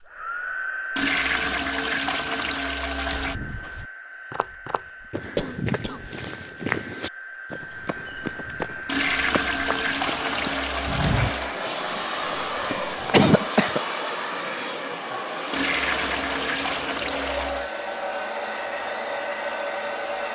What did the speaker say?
(no speech)